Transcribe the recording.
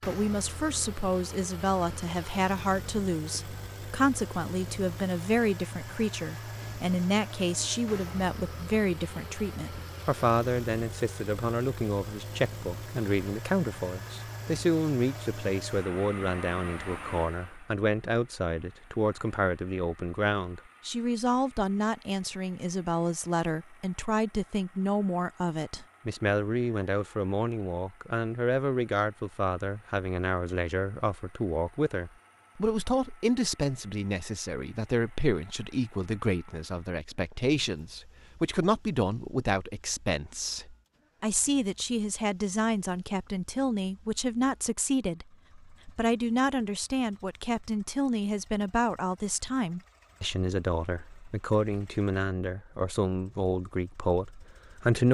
but we must first suppose Isabella to have had a heart to lose, consequently to have been a very different creature, and in that case she would have met with very different treatment. Her father then insisted upon her looking over his checkbook and reading the counterfoils. They soon reached a place where the wood ran down into a corner and went outside it towards comparatively open ground. She resolved on not answering Isabella's letter and tried to think no more of it. Miss Melbury went out for a morning walk, and her ever regardful father, having an hour's leisure, offered to walk with her. But it was thought indispensably necessary that their appearance should equal the greatness of their expectations, which could not be done without expense. I see that she has had designs on Captain Tilney which have not succeeded, but I do not understand what Captain Tilney has been about all this time. Is a daughter, according to Menander, or some old Greek poet, and to